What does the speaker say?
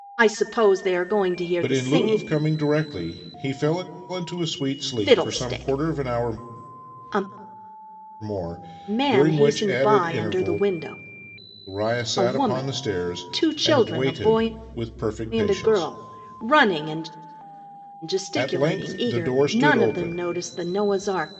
I suppose they are going to hear But the in lieu singing. of coming directly, he fell into a sweet sleep for some Fiddlestick! quarter of an hour A more, man during which hastened added by under the interval window. Uriah A sat upon woman, the stairs 2 and children, a waited boy with perfect and a patience. girl, running and At gesticulating length the door eagerly. stood None of them open. noticed the Noah's Ark